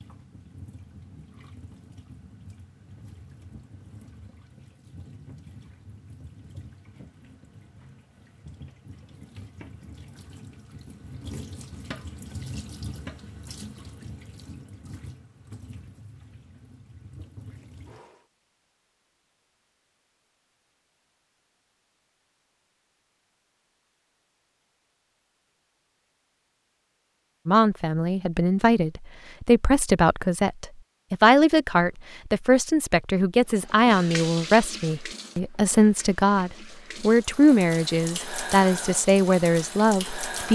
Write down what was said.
Mom family had been invited. They pressed about Cosette. If I leave the cart, the first inspector who gets his eye on me will arrest me. A sins to God. Where true marriage is, that is to say, where there is love,